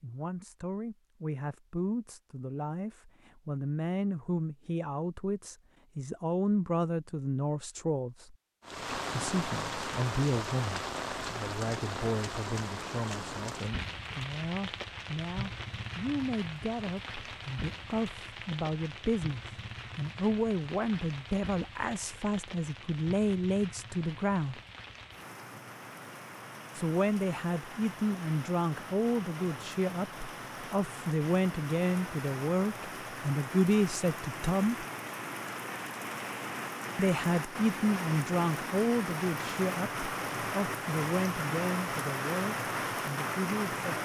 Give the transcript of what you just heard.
In one story, we have Boots to the life, while the man whom he outwits his own brother to the North strolls. The sequence of the old woman, the ragged boy forbidden to show myself, and now you may get up and be off about your business. And away went the devil as fast as he could lay legs to the ground. So when they had eaten and drunk all the good cheer up, off they went again to their work, and the goody said to Tom, they had eaten and drunk all the good cheer up, off they went again to their work, and the goody said